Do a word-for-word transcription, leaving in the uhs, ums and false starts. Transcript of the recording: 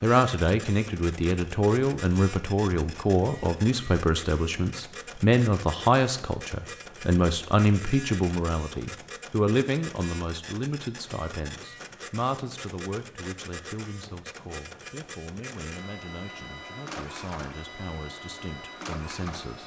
There are today, connected with the editorial and repertorial core of newspaper establishments, men of the highest culture and most unimpeachable morality, who are living on the most limited stipends, martyrs to the work to which they feel themselves called. Therefore, memory and imagination should not be assigned as powers distinct from the senses.